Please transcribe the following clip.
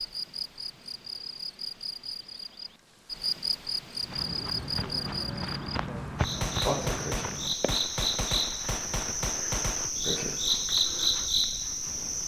(no speech)